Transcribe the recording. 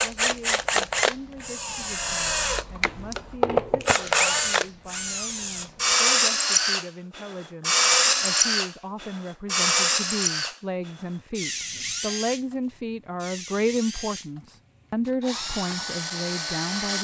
Every is of friendly disposition, and it must be insisted that he is by no means so destitute of intelligence as he is often represented to be. Legs and feet. The legs and feet are of great importance. The standard of points as laid down by